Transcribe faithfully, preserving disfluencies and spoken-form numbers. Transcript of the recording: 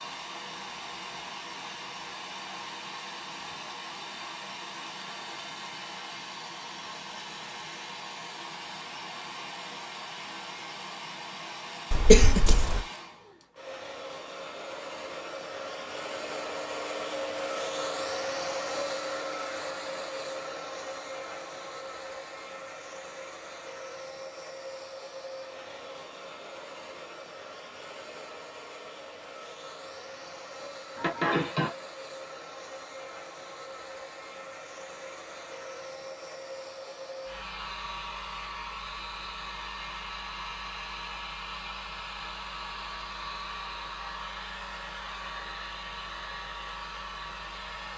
(no speech)